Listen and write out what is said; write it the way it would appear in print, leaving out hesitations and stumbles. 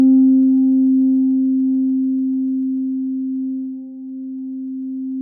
(no speech)